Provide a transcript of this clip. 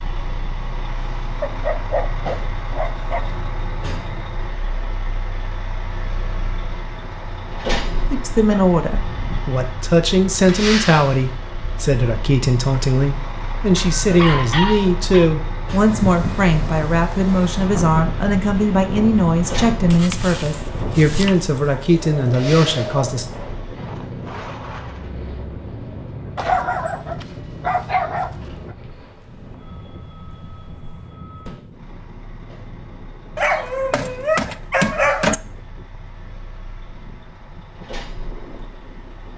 Fix them in order. What touching sentimentality, said Rakitin tauntingly. And she's sitting on his knee, too. Once more, Frank, by a rapid motion of his arm, unaccompanied by any noise, checked him in his purpose. The appearance of Rakitin and Alyosha caused us.